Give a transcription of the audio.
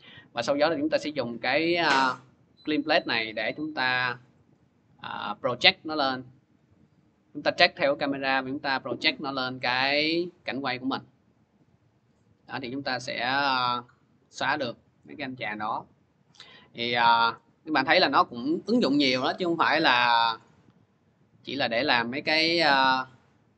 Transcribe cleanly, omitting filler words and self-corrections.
Và sau đó là chúng ta sẽ dùng cái clean plate này để chúng ta project nó lên. Chúng ta check theo camera và chúng ta project nó lên cái cảnh quay của mình. Đó, thì chúng ta sẽ xóa được mấy cái anh chàng đó. Thì các bạn thấy là nó cũng ứng dụng nhiều đó, chứ không phải là chỉ là để làm mấy cái